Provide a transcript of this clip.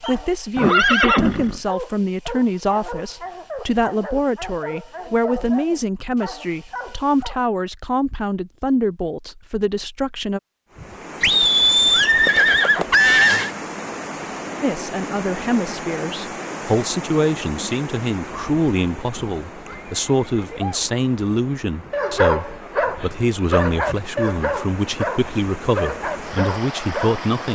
With this view he betook himself from the attorney's office to that laboratory where with amazing chemistry Tom Towers compounded thunderbolts for the destruction of this and other hemispheres. The whole situation seemed to him cruelly impossible, a sort of insane delusion. But his was only a flesh wound from which he quickly recovered and of which he thought nothing.